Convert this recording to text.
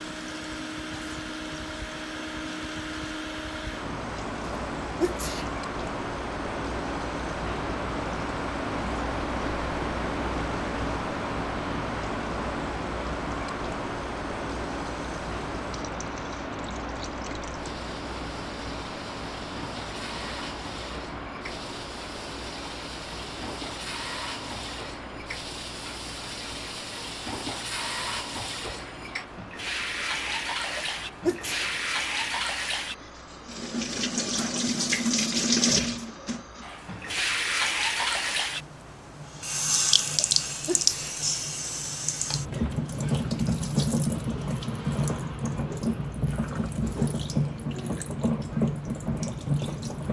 (no speech)